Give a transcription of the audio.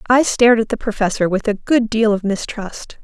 I stared at the professor with a good deal of mistrust.